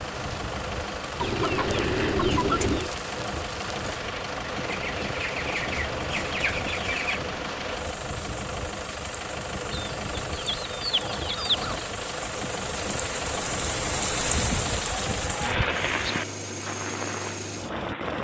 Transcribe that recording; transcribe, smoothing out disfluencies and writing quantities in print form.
(no speech)